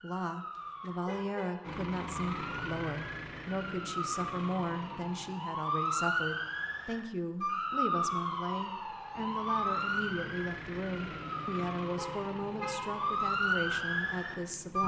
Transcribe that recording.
La Valliera could not sink lower, nor could she suffer more than she had already suffered. "Thank you. Leave us, Montalais." And the latter immediately left the room. Henrietta was for a moment struck with admiration at this sublime